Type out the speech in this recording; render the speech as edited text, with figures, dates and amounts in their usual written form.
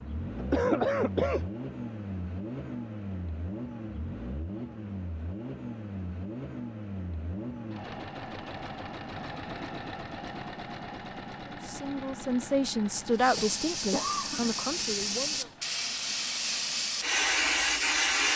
Single sensation stood out distinctly. On the contrary, one...